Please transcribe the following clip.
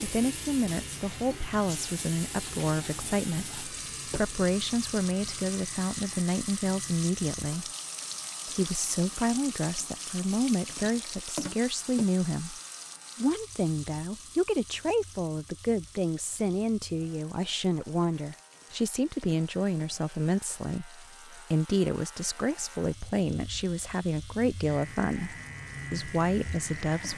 Within a few minutes, the whole palace was in an uproar of excitement. Preparations were made to go to the Fountain of the Nightingales immediately. He was so finely dressed that for a moment Fairyfoot scarcely knew him. One thing, though, you'll get a tray full of the good things sent in to you, I shouldn't wonder. She seemed to be enjoying herself immensely. Indeed, it was disgracefully plain that she was having a great deal of fun. As white as a dove's